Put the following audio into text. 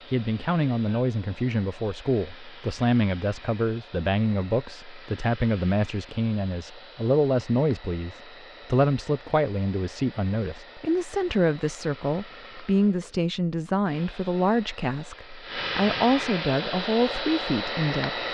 He had been counting on the noise and confusion before school, the slamming of desk covers, the banging of books, the tapping of the master's cane, and his "a little less noise, please," to let him slip quietly into his seat unnoticed. In the center of this circle, being the station designed for the large cask, I also dug a hole 3 feet in depth.